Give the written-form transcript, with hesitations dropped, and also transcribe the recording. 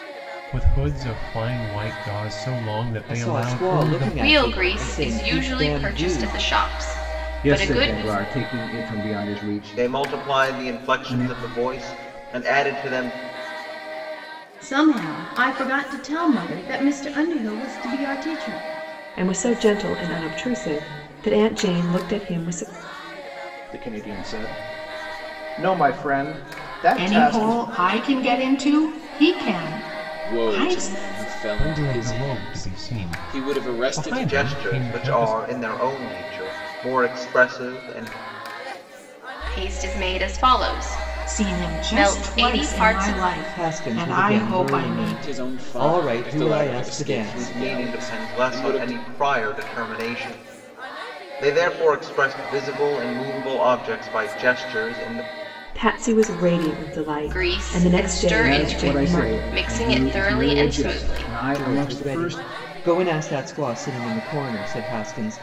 with hoods of fine white gauze so long that they allow wheel grease is usually purchased at the shops. Yes, said Danglars, taking it from beyond his reach. They multiplied the inflections of the voice and added to them. Somehow, I forgot to tell Mother that Mr. Underhill was to be our teacher. And was so gentle and unobtrusive that Aunt Jane looked at him with surprise. The Canadian said, "No, my friend, that any hole I can get into, he can." Woe to the man who fell into his hands. He would have arrested you. Gestures which are, in their own nature, more expressive and... Paste is made as follows. Seen him just twice in my life, and I hope I meet his own father. All right, who I ask to dance. Whose meaning depends less on any prior determination. They therefore expressed visible and movable objects by gestures in the... Patsy was radiant with delight, grease, and the next day mixing it thoroughly and smoothly. Go and ask that squaw sitting in the corner, said Haskins.